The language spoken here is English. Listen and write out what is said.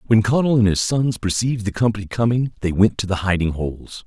When Connell and his sons perceived the company coming, they went to the hiding holes.